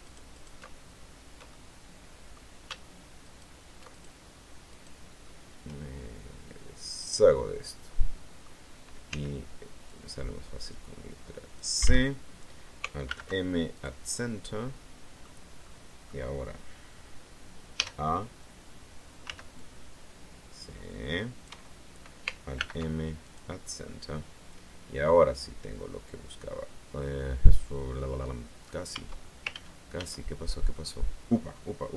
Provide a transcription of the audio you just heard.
Me deshago de esto y me sale más fácil con letra C, Alt M, Alt Center, y ahora A, C, Alt M, Alt Center, y ahora sí tengo lo que buscaba. Casi, ¿qué pasó? Upa.